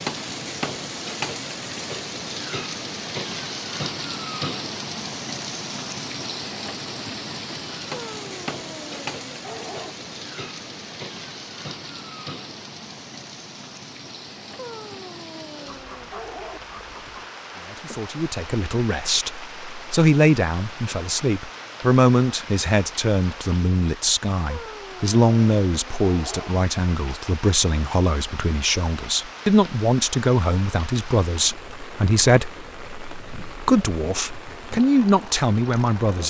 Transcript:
He thought he would take a little rest. So he lay down and fell asleep. For a moment his head turned to the moonlit sky, his long nose poised at right angles to the bristling hollows between his shoulders. He did not want to go home without his brothers, and he said, "Good dwarf, can you not tell me where my brothers